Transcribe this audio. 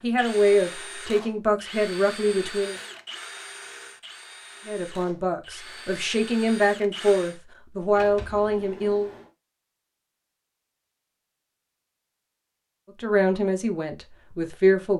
He had a way of taking Buck's head roughly between his head upon Buck's, of shaking him back and forth, the while calling him ill. Looked around him as he went, with fearful